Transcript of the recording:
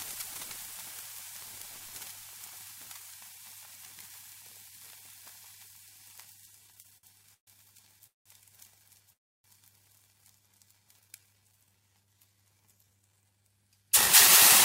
(no speech)